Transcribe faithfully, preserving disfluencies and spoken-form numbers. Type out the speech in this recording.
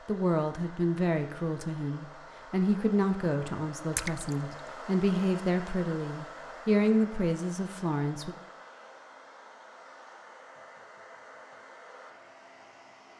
The world had been very cruel to him, and he could not go to Onslow Crescent and behave there prettily, hearing the praises of Florence with